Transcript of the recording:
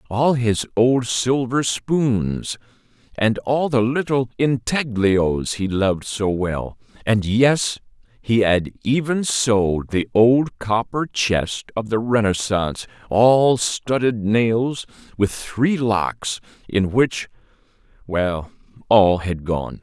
all his old silver spoons, and all the little intaglios he loved so well. And yes, he had even sold the old copper chest of the Renaissance, all studded nails with 3 locks, in which, well, all had gone.